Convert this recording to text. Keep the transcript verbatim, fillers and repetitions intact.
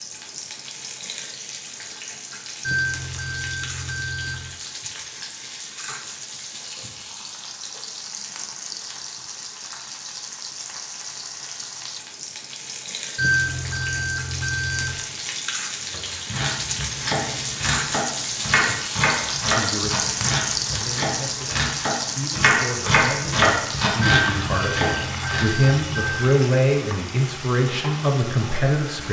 With him, the thrill lay in the inspiration of the competitive spirit.